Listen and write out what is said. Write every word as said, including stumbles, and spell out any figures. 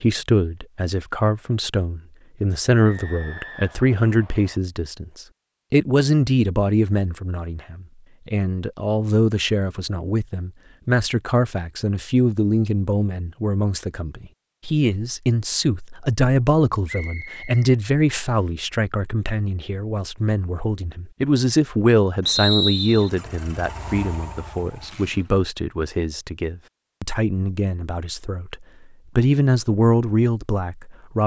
He stood, as if carved from stone, in the centre of the road, at three hundred paces distance. It was indeed a body of men from Nottingham, and although the sheriff was not with them, Master Carfax and a few of the Lincoln bowmen were amongst the company. "He is, in sooth, a diabolical villain, and did very foully strike our companion here whilst men were holding him." It was as if Will had silently yielded him that freedom of the forest which he boasted was his to give. It tightened again about his throat, but even as the world reeled black,